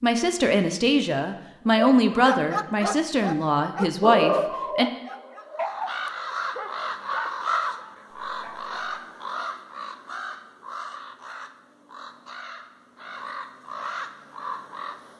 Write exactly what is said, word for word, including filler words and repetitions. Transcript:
my sister Anastasia, my only brother, my sister-in-law, his wife, and...